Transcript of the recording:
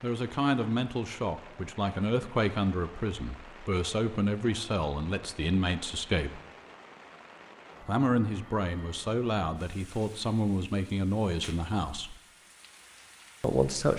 There is a kind of mental shock which, like an earthquake under a prison, bursts open every cell and lets the inmates escape. Clamour in his brain was so loud that he thought someone was making a noise in the house. I want to touch